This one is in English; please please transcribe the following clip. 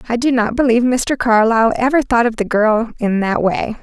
I do not believe Mr. Carlisle ever thought of the girl in that way.